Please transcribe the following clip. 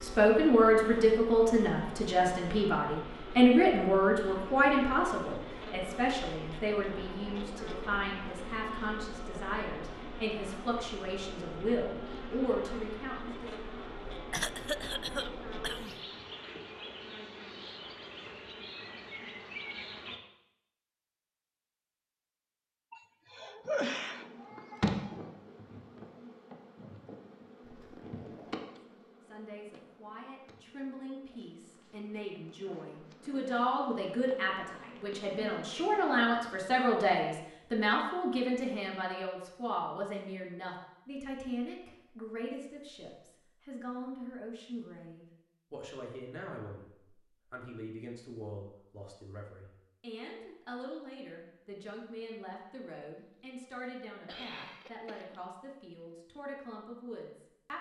Spoken words were difficult enough to Justin Peabody, and written words were quite impossible, especially if they were to be used to define his half-conscious desires and his fluctuations of will, or to recount Sundays of quiet, trembling peace and maiden joy. To a dog with a good appetite, which had been on short allowance for several days, the mouthful given to him by the old squaw was a mere nothing. The Titanic, greatest of ships, has gone to her ocean grave. What shall I hear now, I wonder? And he leaned against the wall, lost in reverie. And a little later, the junk man left the road and started down a path that led across the fields toward a clump of woods.